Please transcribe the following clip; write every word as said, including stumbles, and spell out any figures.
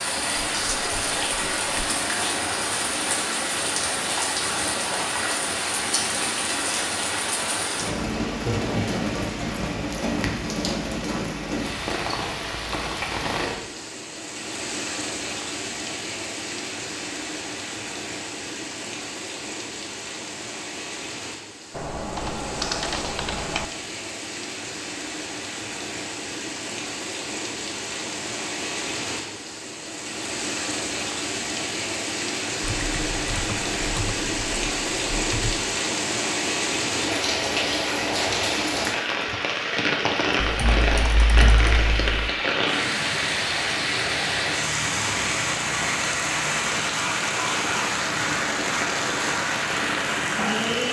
(no speech)